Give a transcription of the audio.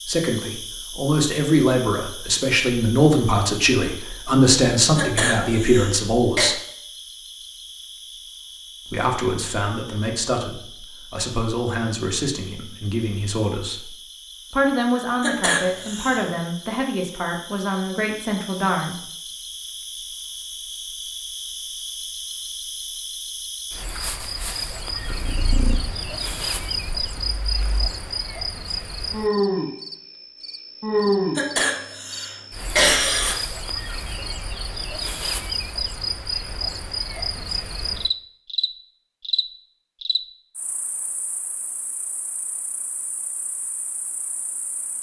Secondly, almost every labourer, especially in the northern parts of Chile, understands something about the appearance of Aulus. We afterwards found that the mate stuttered. I suppose all hands were assisting him in giving his orders. Part of them was on the carpet, and part of them, the heaviest part, was on the great central darn.